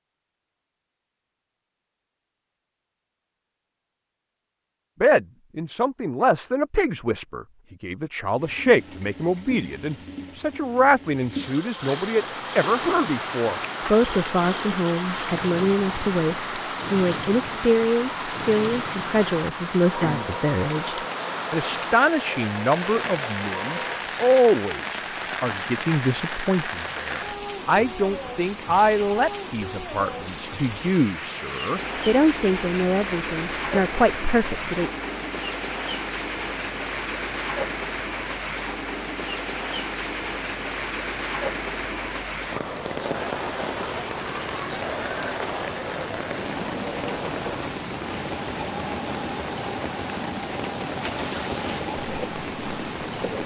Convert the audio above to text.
Bed, in something less than a pig's whisper, he gave the child a shake to make him obedient, and such a rattling ensued as nobody had ever heard before. Both were far from home, had money enough to waste, and were as inexperienced, curious, and credulous as most lads of their age. An astonishing number of men always are getting disappointed there. I don't think I let these apartments to you, sir. They don't think they know everything, and are quite perfectly.